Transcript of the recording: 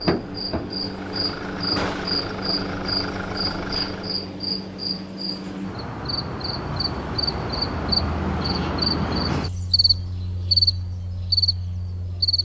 (no speech)